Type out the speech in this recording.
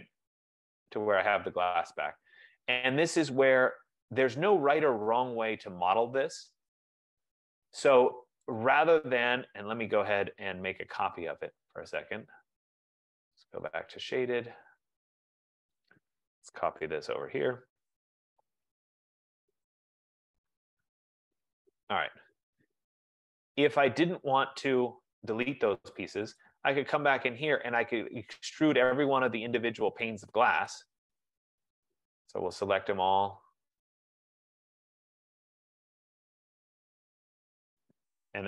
to where I have the glass back. And this is where there's no right or wrong way to model this. So rather than, and let me go ahead and make a copy of it for a second. Let's go back to shaded. Let's copy this over here. All right. If I didn't want to delete those pieces, I could come back in here and I could extrude every one of the individual panes of glass. So we'll select them all.